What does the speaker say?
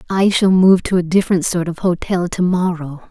I shall move to a different sort of hotel tomorrow.